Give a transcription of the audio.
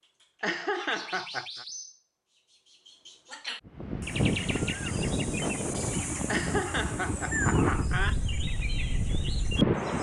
What the?